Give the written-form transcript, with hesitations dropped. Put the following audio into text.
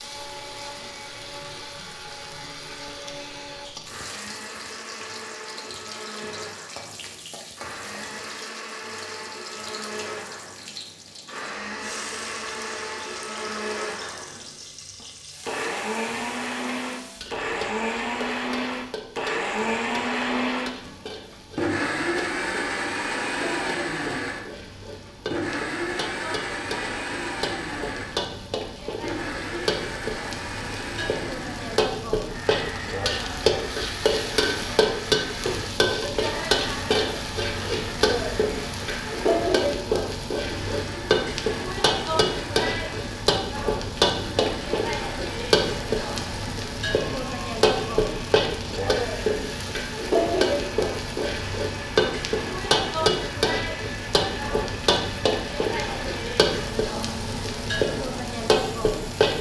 (no speech)